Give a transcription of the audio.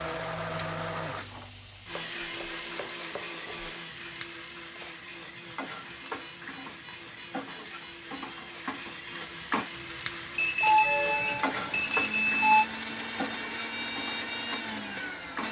(no speech)